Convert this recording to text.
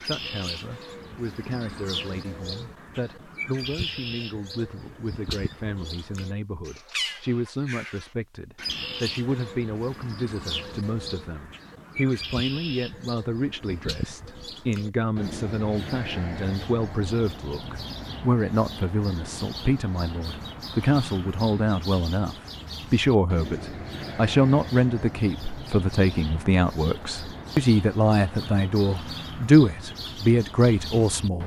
Such, however, was the character of Lady Horne, that although she mingled little with the great families in the neighbourhood, she was so much respected that she would have been a welcome visitor to most of them. He was plainly yet rather richly dressed, in garments of an old-fashioned and well-preserved look. Were it not for villainous saltpetre, my lord, the castle would hold out well enough. Be sure, Herbert, I shall not render the keep for the taking of the outworks. Duty that lieth at thy door, do it, be it great or small.